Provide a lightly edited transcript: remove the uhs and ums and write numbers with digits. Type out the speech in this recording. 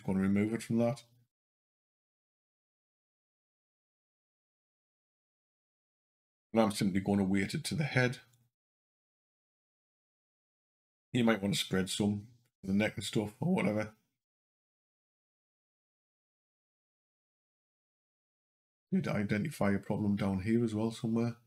Want to remove it from that? And I'm simply going to weight it to the head. You might want to spread some to the neck and stuff or whatever. You'd identify a problem down here as well somewhere.